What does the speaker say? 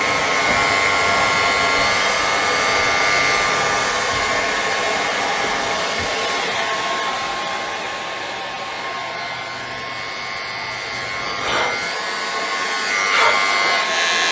(no speech)